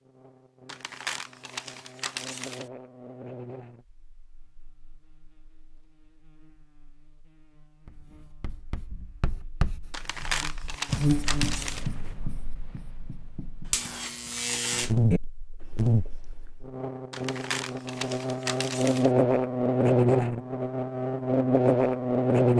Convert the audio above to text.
(no speech)